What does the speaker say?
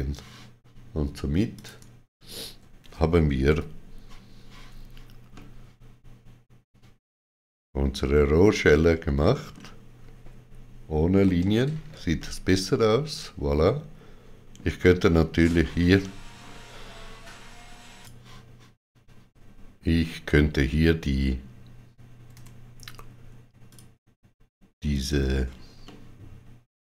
Und somit haben wir unsere Rohschelle gemacht. Ohne Linien sieht es besser aus. Voilà. Ich könnte natürlich hier diese